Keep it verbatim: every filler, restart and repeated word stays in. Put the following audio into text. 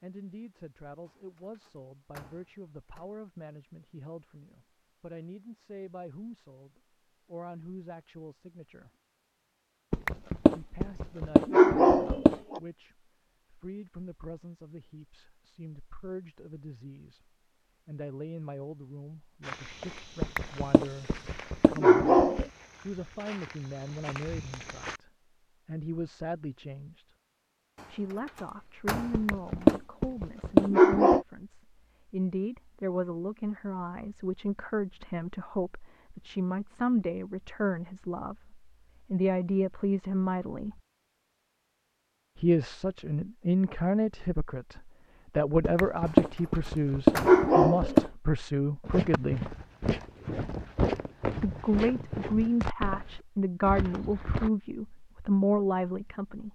And indeed, said Traddles, it was sold by virtue of the power of management he held from you. But I needn't say by whom sold, or on whose actual signature. We passed the night, which, freed from the presence of the heaps, seemed purged of a disease, and I lay in my old room like a shipwrecked wanderer come home. He was a fine-looking man when I married him, Trot, and he was sadly changed. She left off treating the gnome with coldness and indifference. Indeed, there was a look in her eyes which encouraged him to hope that she might some day return his love, and the idea pleased him mightily. He is such an incarnate hypocrite that whatever object he pursues, he must pursue crookedly. The great green patch in the garden will prove you with a more lively company.